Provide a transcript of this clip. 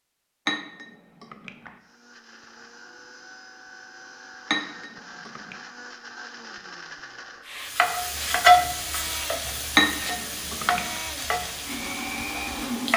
(no speech)